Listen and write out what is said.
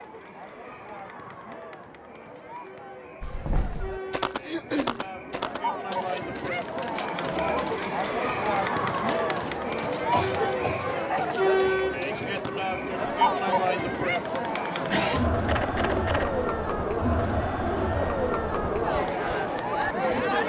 (no speech)